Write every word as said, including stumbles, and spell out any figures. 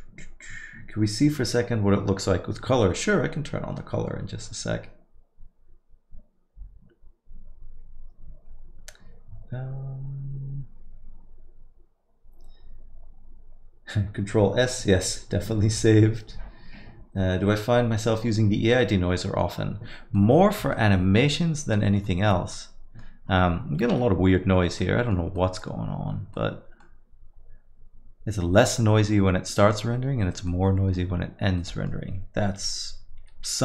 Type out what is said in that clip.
Can we see for a second what it looks like with color? Sure, I can turn on the color in just a sec. Um, Control S, yes, definitely saved. Uh, do I find myself using the A I denoiser often? More for animations than anything else. Um, I'm getting a lot of weird noise here. I don't know what's going on, but it's less noisy when it starts rendering and it's more noisy when it ends rendering. That's